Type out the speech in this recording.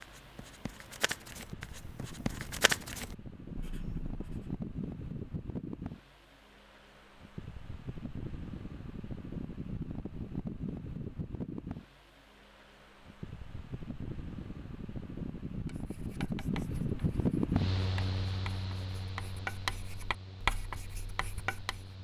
(no speech)